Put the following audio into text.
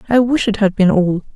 I wish it had been all.